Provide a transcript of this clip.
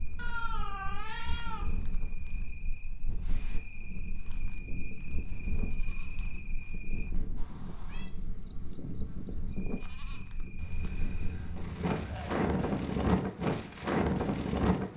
(no speech)